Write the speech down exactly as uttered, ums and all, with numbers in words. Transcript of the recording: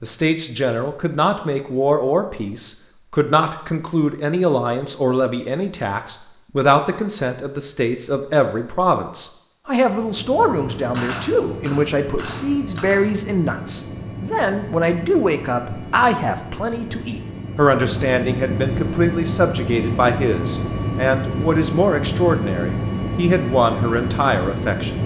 The States General could not make war or peace, could not conclude any alliance or levy any tax, without the consent of the states of every province. I have little storerooms down there, too, in which I put seeds, berries, and nuts. Then, when I do wake up, I have plenty to eat." Her understanding had been completely subjugated by his, and, what is more extraordinary, he had won her entire affection.